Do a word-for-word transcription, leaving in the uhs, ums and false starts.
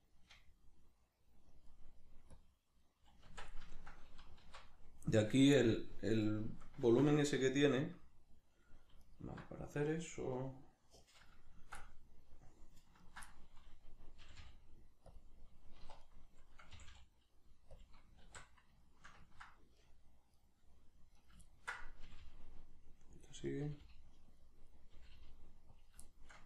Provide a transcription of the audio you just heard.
De aquí el, el volumen ese que tiene, vale, para hacer eso, sigue.